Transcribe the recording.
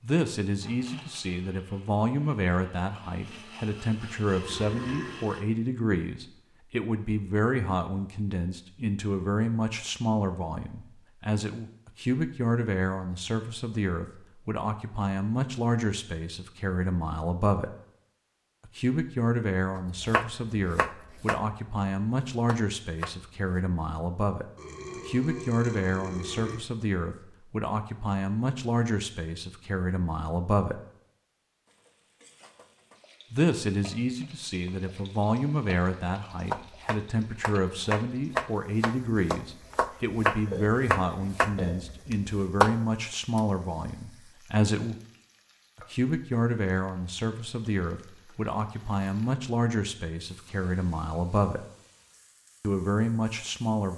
This, it is easy to see that if a volume of air at that height had a temperature of 70 or 80 degrees, it would be very hot when condensed into a very much smaller volume, as a cubic yard of air on the surface of the Earth would occupy a much larger space if carried a mile above it. A cubic yard of air on the surface of the Earth would occupy a much larger space if carried a mile above it. A cubic yard of air on the surface of the Earth would occupy a much larger space if carried a mile above it. This, it is easy to see that if a volume of air at that height had a temperature of 70 or 80 degrees, it would be very hot when condensed into a very much smaller volume, as a cubic yard of air on the surface of the Earth would occupy a much larger space if carried a mile above it, to a very much smaller